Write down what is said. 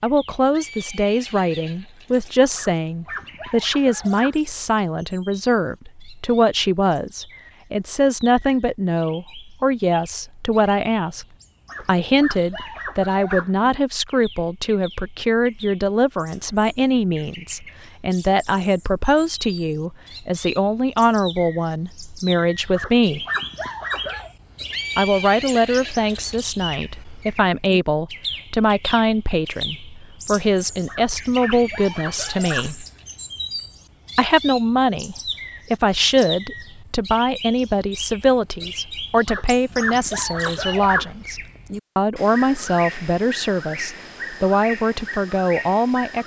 I will close this day's writing with just saying that she is mighty silent and reserved to what she was, and says nothing but no or yes to what I ask. I hinted that I would not have scrupled to have procured your deliverance by any means, and that I had proposed to you, as the only honorable one, marriage with me. I will write a letter of thanks this night, if I am able, to my kind patron, for his inestimable goodness to me. I have no money, if I should, to buy anybody's civilities, or to pay for necessaries or lodgings. God or myself better service, though I were to forego all my